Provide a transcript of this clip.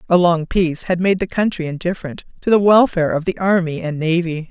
A long peace had made the country indifferent to the welfare of the army and navy.